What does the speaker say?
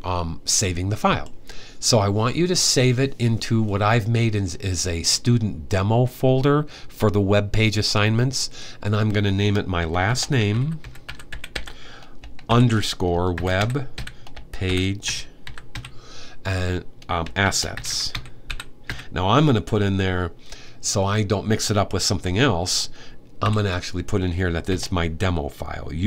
saving the file. So I want you to save it into what I've made is a student demo folder for the web page assignments, and I'm going to name it my last name _ web page and assets. Now I'm going to put in there, so I don't mix it up with something else, I'm going to actually put in here that it's my demo file.